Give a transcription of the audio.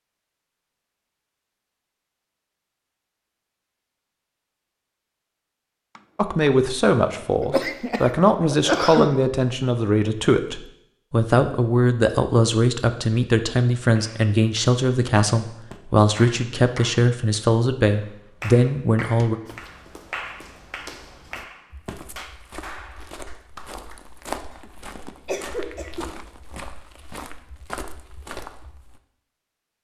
Struck me with so much force that I cannot resist calling the attention of the reader to it. Without a word, the outlaws raced up to meet their timely friends and gained shelter of the castle, whilst Richard kept the sheriff and his fellows at bay. Then, when all were...